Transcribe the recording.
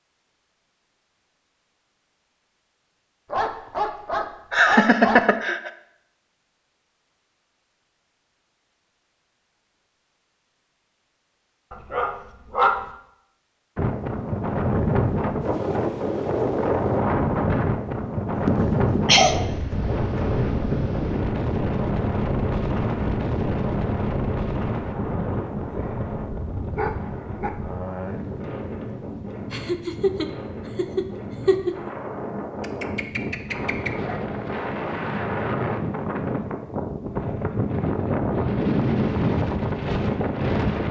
(no speech)